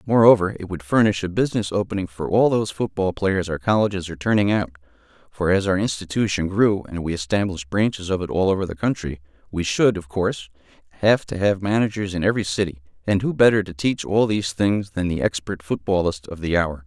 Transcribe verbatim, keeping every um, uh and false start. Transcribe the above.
Moreover, it would furnish a business opening for all those football players our colleges are turning out. For as our institution grew and we established branches of it all over the country, we should, of course, have to have managers in every city. And who better to teach all these things than the expert footballist of the hour?